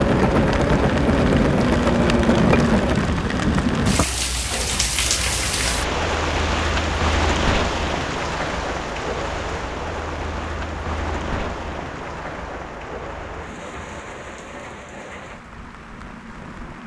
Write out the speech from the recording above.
(no speech)